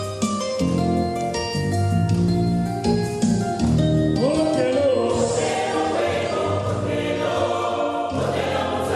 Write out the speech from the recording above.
(no speech)